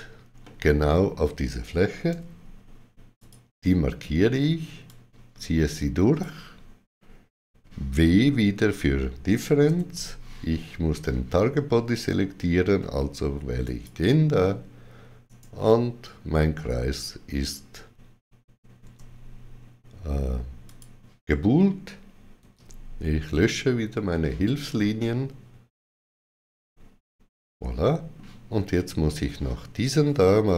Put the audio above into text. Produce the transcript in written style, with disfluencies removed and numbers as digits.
genau auf diese Fläche. Die markiere ich, ziehe sie durch. W wieder für Differenz. Ich muss den Target Body selektieren, also wähle ich den da. Und mein Kreis ist geboolt. Ich lösche wieder meine Hilfslinien. Voilà. Und jetzt muss ich noch diesen da machen.